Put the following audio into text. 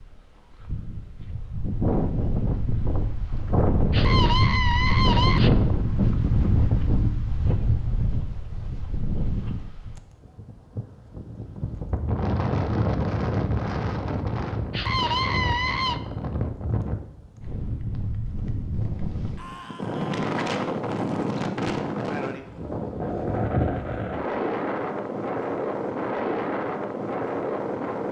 (no speech)